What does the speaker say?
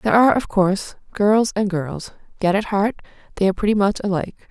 There are, of course, girls and girls. Get it, heart? They are pretty much alike.